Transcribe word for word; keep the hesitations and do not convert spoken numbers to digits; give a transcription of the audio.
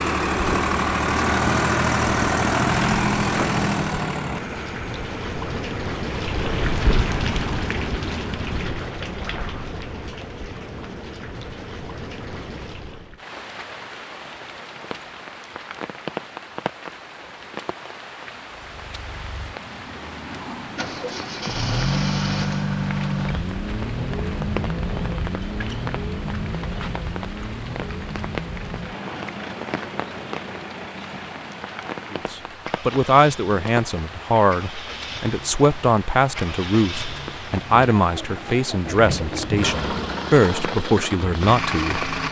But with eyes that were handsome and hard, and that swept on past him to Ruth, and itemized her face and dress and station, first, before she learned not to,